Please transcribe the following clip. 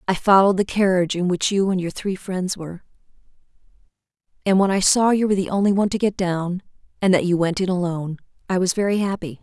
I followed the carriage in which you and your 3 friends were. And when I saw you were the only one to get down, and that you went in alone, I was very happy.